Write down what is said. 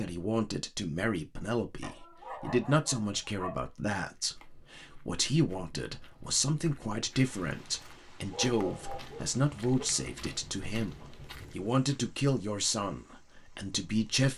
that he wanted to marry Penelope. He did not so much care about that. What he wanted was something quite different, and Jove has not vouchsafed it to him. He wanted to kill your son, and to be Jeff